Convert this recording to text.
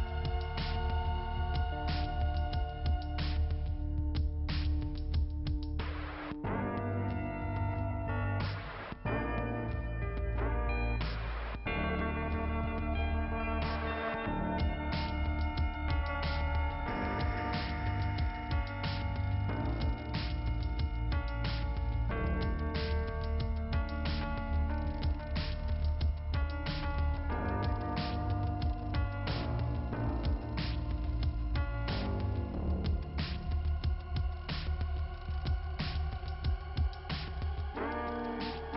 (no speech)